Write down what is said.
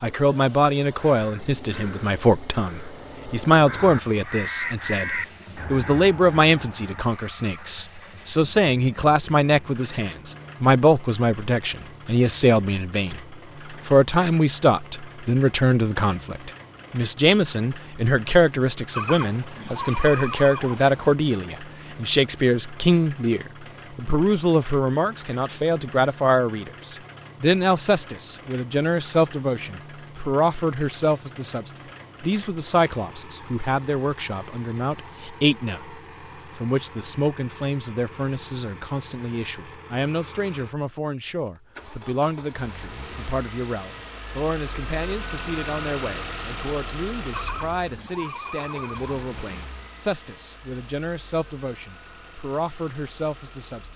I curled my body in a coil and hissed at him with my forked tongue. He smiled scornfully at this and said, "It was the labor of my infancy to conquer snakes." So saying, he clasped my neck with his hands. My bulk was my protection, and he assailed me in vain. For a time we stopped, then returned to the conflict. Miss Jameson, in her Characteristics of Women, has compared her character with that of Cordelia in Shakespeare's King Lear. The perusal of her remarks cannot fail to gratify our readers. Then Alcestis, with a generous self-devotion, proffered herself as the substitute. These were the Cyclopses, who had their workshop under Mount Aetna, from which the smoke and flames of their furnaces are constantly issuing. I am no stranger from a foreign shore, but belong to the country, and part of your realm. Thor and his companions proceeded on their way, and towards noon they descried a city standing in the middle of a plain. Alcestis, with a generous self-devotion, proffered herself as the substitute.